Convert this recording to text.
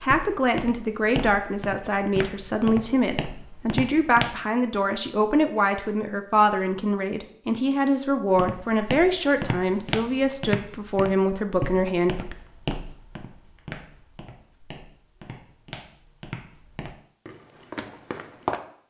Half a glance into the gray darkness outside made her suddenly timid, and she drew back behind the door as she opened it wide to admit her father in Kinraid. And he had his reward, for in a very short time Sylvia stood before him with her book in her hand.